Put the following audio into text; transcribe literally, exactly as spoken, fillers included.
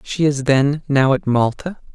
She is then now at Malta?